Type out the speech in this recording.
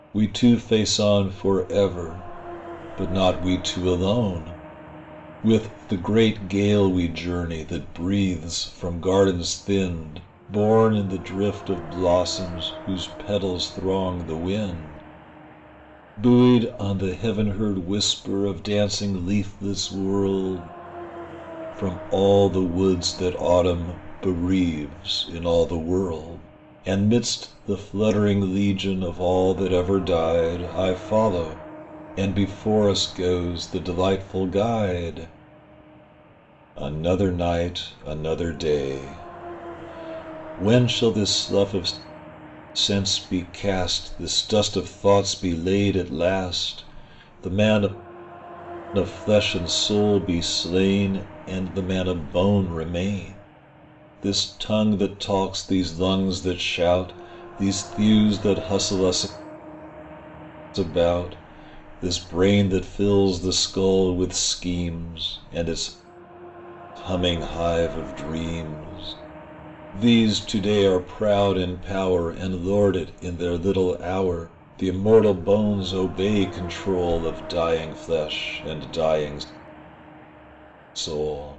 We two face on forever, but not we two alone. With the great gale we journey that breathes from gardens thinned, born in the drift of blossoms whose petals throng the wind. Buoyed on the heaven-heard whisper of dancing leafless world, from all the woods that autumn bereaves in all the world. And midst the fluttering legion of all that ever died, I follow, and before us goes the delightful guide. Another night, another day. When shall this slough of sense be cast, this dust of thoughts be laid at last, the man of flesh and soul be slain, and the man of bone remain? This tongue that talks, these lungs that shout, these thews that hustle us about, this brain that fills the skull with schemes, and its humming hive of dreams, these today are proud in power and lord it in their little hour. The immortal bones obey control of dying flesh and dying soul.